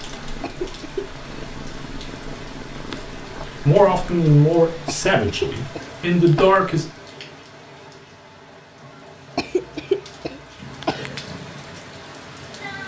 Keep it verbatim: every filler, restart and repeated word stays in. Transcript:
More often, more savagely, in the darkest...